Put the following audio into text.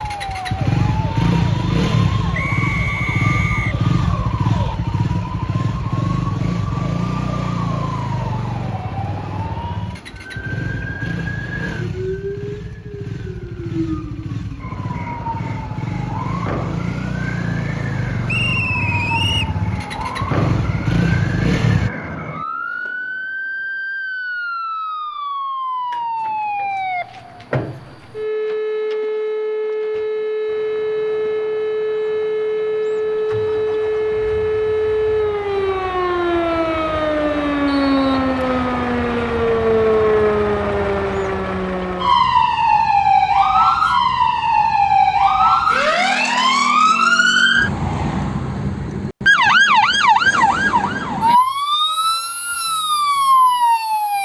(no speech)